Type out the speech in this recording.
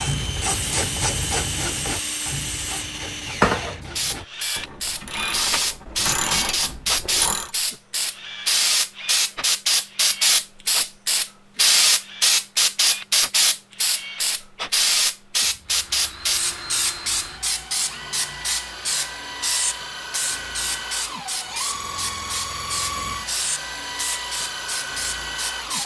(no speech)